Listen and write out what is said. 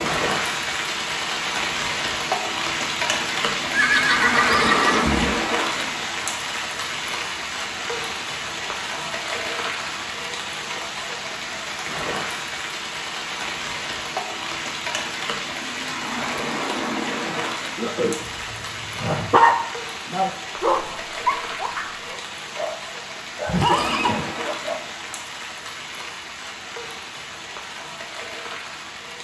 (no speech)